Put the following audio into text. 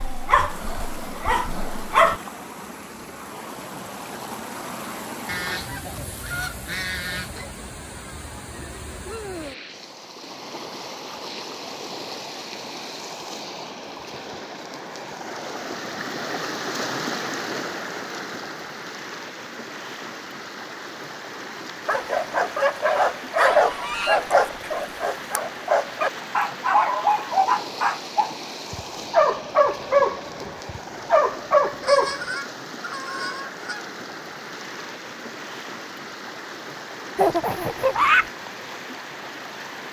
(no speech)